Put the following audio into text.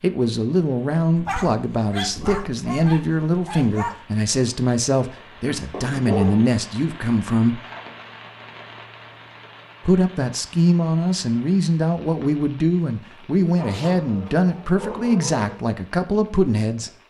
It was a little round plug about as thick as the end of your little finger, and I says to myself, there's a diamond in the nest you've come from. Put up that scheme on us and reasoned out what we would do, and we went ahead and done it perfectly exact like a couple of puddin' heads.